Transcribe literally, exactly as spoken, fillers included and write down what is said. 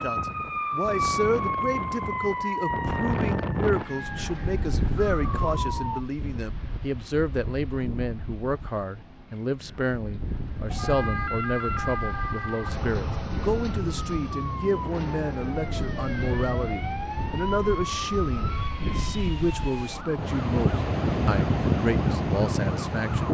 Johnson. Why, sir, the great difficulty of proving miracles should make us very cautious in believing them. He observed that laboring men who work hard and live sparingly are seldom or never troubled with low spirits. Go into the street and give one man a lecture on morality, and another a shilling, and see which will respect you most. I, with the greatest of all satisfaction,